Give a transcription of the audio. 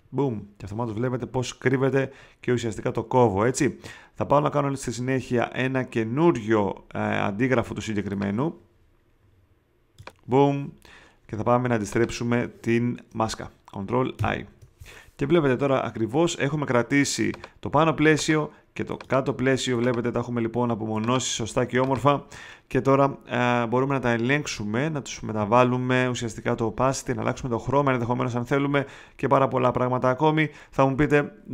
Boom. Και αυτομάτως βλέπετε πώς κρύβεται και ουσιαστικά το κόβω, έτσι. Θα πάω να κάνω στη συνέχεια ένα καινούριο αντίγραφο του συγκεκριμένου. Boom. Και θα πάμε να αντιστρέψουμε την μάσκα. Ctrl-I. Και βλέπετε τώρα ακριβώς έχουμε κρατήσει το πάνω πλαίσιο και το κάτω πλαίσιο. Βλέπετε τα έχουμε λοιπόν απομονώσει σωστά και όμορφα. Και τώρα μπορούμε να τα ελέγξουμε, να τους μεταβάλουμε ουσιαστικά το opacity, να αλλάξουμε το χρώμα ενδεχομένως αν θέλουμε και πάρα πολλά πράγματα ακόμη. Θα μου πείτε